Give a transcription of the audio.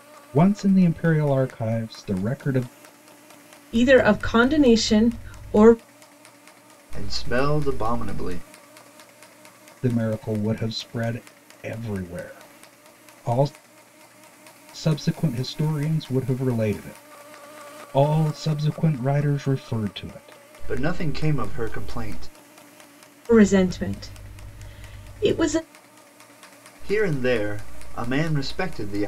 Once in the Imperial Archives, the record of either of condemnation or and smelled abominably. The miracle would have spread everywhere. All subsequent historians would have related it. All subsequent writers referred to it. But nothing came of her complaint. Resentment. It was here and there, a man respected the